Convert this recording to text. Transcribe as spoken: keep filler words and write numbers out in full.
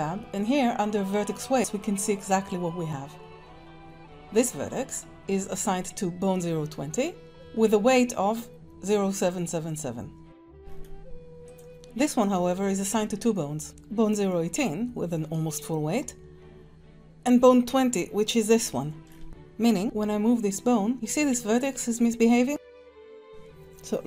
tab, and here under vertex weights we can see exactly what we have. This vertex is assigned to bone zero twenty with a weight of zero seven seven seven. This one, however, is assigned to two bones, bone zero eighteen with an almost full weight, and bone twenty, which is this one. Meaning, when I move this bone, you see this vertex is misbehaving? So